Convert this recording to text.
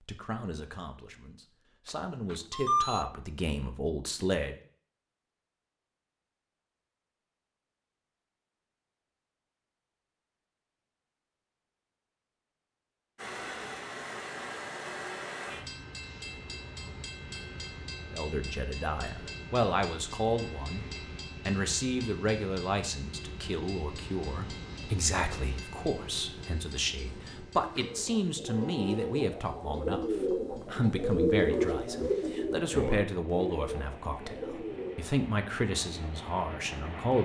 To crown his accomplishments, Simon was tip-top at the game of old sled. Elder Jedediah. Well, I was called one, and received the regular license to kill or cure. Exactly, of course, answered the shade. But it seems to me that we have talked long enough. I'm becoming very dry, so let us repair to the Waldorf and have a cocktail. You think my criticism is harsh and uncalled